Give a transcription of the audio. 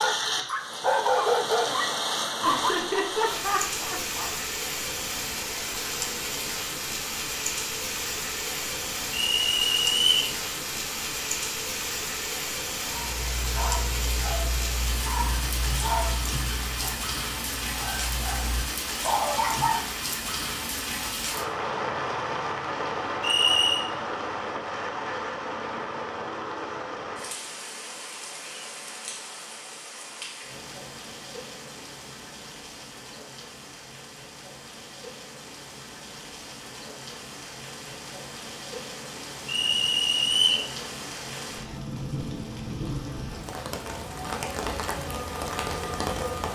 (no speech)